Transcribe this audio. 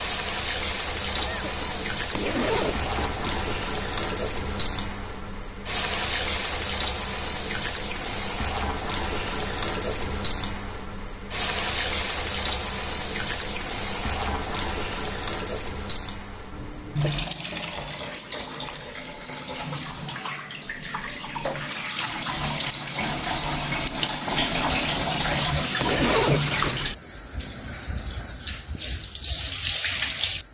(no speech)